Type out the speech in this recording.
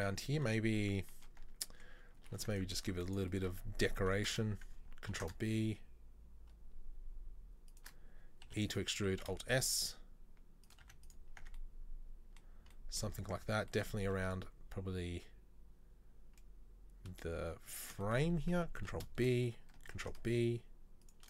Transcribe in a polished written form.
around here. Maybe let's maybe just give it a little bit of decoration. Control B, E to extrude, Alt S, something like that. Definitely around probably the frame here. Control B, Control B,